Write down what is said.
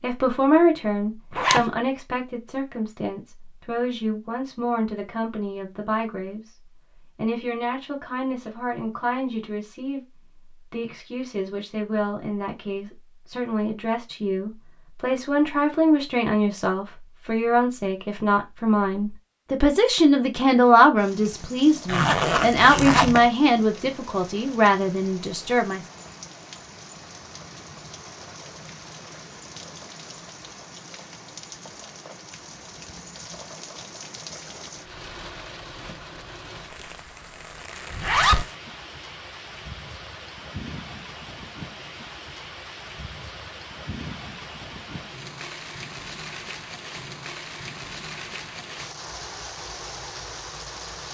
If before my return some unexpected circumstance throws you once more into the company of the Bygraves, and if your natural kindness of heart inclines you to receive the excuses which they will, in that case, certainly address to you, place one trifling restraint on yourself, for your own sake, if not for mine." The position of the candelabrum displeased me, and outreaching my hand with difficulty, rather than disturb my